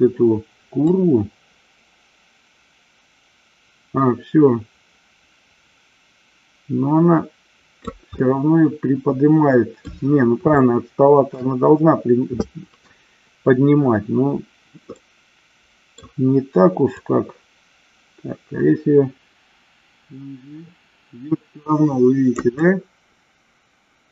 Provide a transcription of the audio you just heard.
эту курву. Все. Но она все равно приподнимает. Не, ну правильно, от стола-то она должна поднимать. Но не так уж как. Так, а если идет все равно, вы видите, да?